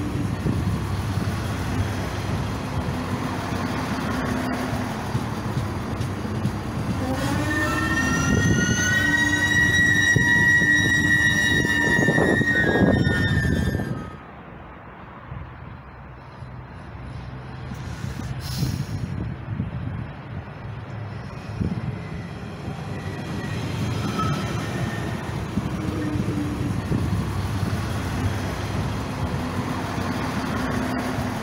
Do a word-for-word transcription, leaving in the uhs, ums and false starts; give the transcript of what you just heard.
(no speech)